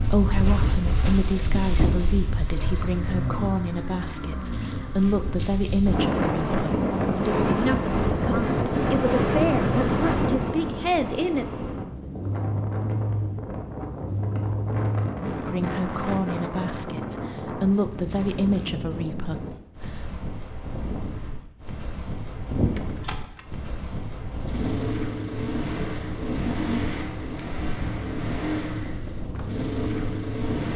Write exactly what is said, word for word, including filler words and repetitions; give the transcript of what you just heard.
Oh, how often in the disguise of a reaper did he bring her corn in a basket, and look the very image of a reaper. But it was nothing of the kind. It was a bear that thrust his big head in and bring her corn in a basket, and look the very image of a reaper.